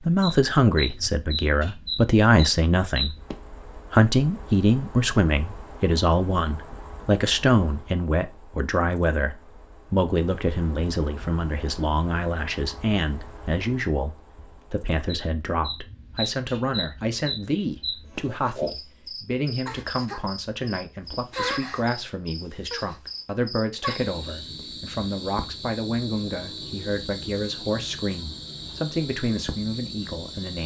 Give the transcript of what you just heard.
"The mouth is hungry," said Bagheera, "but the eyes say nothing. Hunting, eating, or swimming, it is all one, like a stone in wet or dry weather." Mowgli looked at him lazily from under his long eyelashes, and, as usual, the panther's head dropped. "I sent a runner, I sent thee, to Hathi, bidding him to come upon such a night and pluck the sweet grass for me with his trunk. Other birds took it over, and from the rocks by the Waingunga he heard Bagheera's hoarse scream, something between the scream of an eagle and the neigh